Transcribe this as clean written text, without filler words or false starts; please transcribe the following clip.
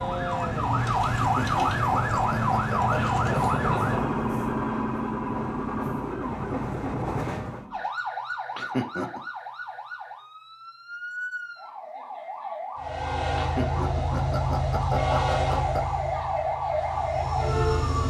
(no speech)